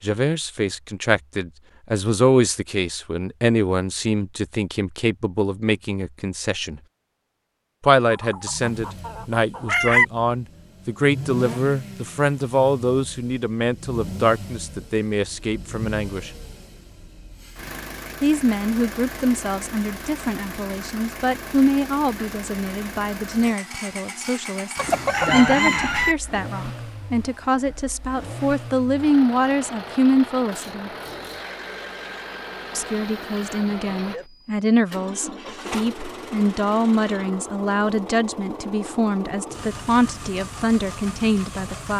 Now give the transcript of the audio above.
Javert's face contracted, as was always the case when anyone seemed to think him capable of making a concession. Twilight had descended, night was drawing on. The great deliverer, the friend of all those who need a mantle of darkness that they may escape from an anguish. These men who group themselves under different appellations, but who may all be designated by the generic title of socialists, endeavored to pierce that rock, and to cause it to spout forth the living waters of human felicity. Obscurity closed in again. At intervals, deep and dull mutterings allowed a judgment to be formed as to the quantity of thunder contained by the cloud.